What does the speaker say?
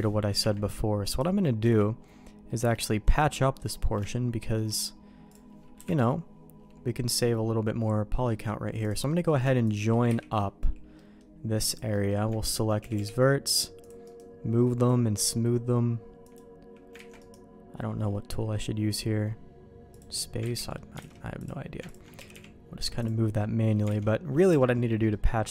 to what I said before. So what I'm going to do is actually patch up this portion because, you know, we can save a little bit more poly count right here. So I'm going to go ahead and join up this area. We'll select these verts, move them and smooth them. I don't know what tool I should use here. Space? I have no idea. We'll just kind of move that manually, but really what I need to do to patch